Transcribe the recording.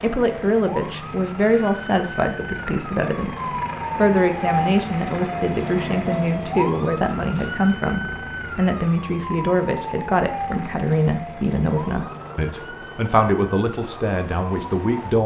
Ippolit Kirillovich was very well satisfied with this piece of evidence. Further examination elicited that Grushenka knew too where that money had come from, and that Dmitry Fyodorovich had got it from Katerina Ivanovna. And found it was the little stair down which the weak dawn